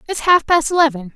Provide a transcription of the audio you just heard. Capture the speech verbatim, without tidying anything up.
It's half past eleven.